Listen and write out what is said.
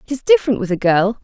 It's different with a girl.